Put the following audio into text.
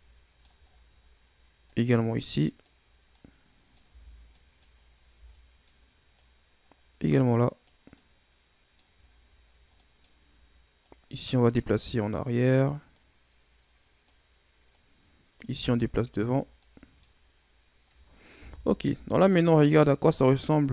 Également ici. Également là. Ici on va déplacer en arrière. Ici on déplace devant. Ok, donc là maintenant regarde à quoi ça ressemble